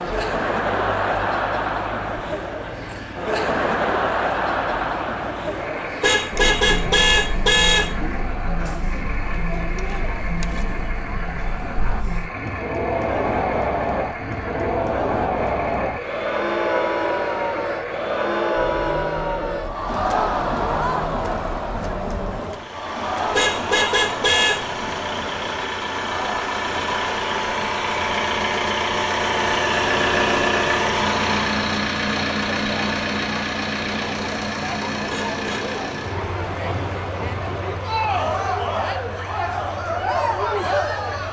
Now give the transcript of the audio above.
(no speech)